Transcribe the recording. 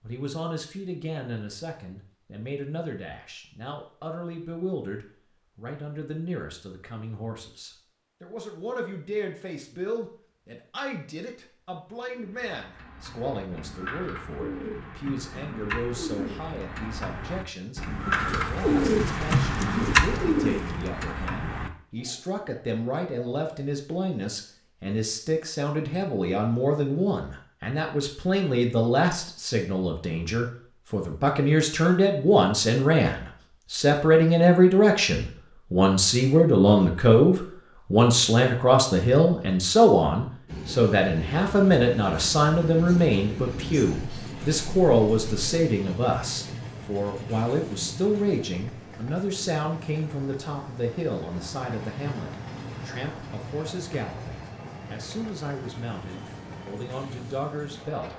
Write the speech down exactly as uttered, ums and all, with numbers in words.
But he was on his feet again in a second and made another dash, now utterly bewildered, right under the nearest of the coming horses. "There wasn't one of you dared face Bill, and I did it, a blind man." Squalling was the word for it. Pugh's anger rose so high at these objections that at last his passion completely take the upper hand. He struck at them right and left in his blindness, and his stick sounded heavily on more than one. And that was plainly the last signal of danger, for the buccaneers turned at once and ran, separating in every direction, one seaward along the cove, one slant across the hill, and so on, so that in half a minute not a sign of them remained but Pugh. This quarrel was the saving of us, for while it was still raging, another sound came from the top of the hill on the side of the hamlet, tramp of horses galloping. As soon as I was mounted, holding on to Dogger's belt,